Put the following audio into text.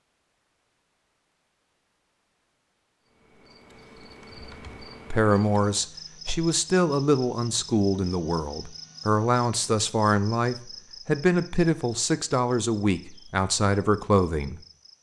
Paramours, she was still a little unschooled in the world. Her allowance thus far in life had been a pitiful $6 a week outside of her clothing.